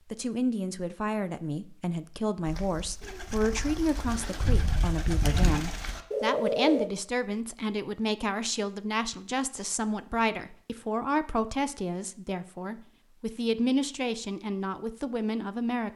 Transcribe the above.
The 2 Indians who had fired at me and had killed my horse were retreating across the creek on a beaver dam. That would end the disturbance, and it would make our shield of national justice somewhat brighter. For our protest is, therefore, with the administration and not with the women of America.